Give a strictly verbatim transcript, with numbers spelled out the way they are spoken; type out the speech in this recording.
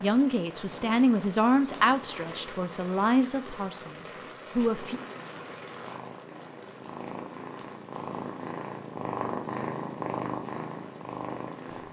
Young Gates was standing with his arms outstretched towards Eliza Parsons, who a few